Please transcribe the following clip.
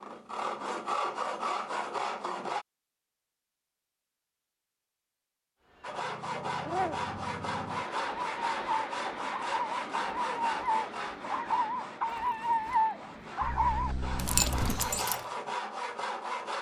(no speech)